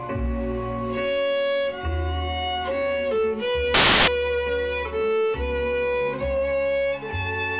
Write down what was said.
(no speech)